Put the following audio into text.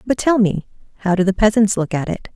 But tell me, how do the peasants look at it?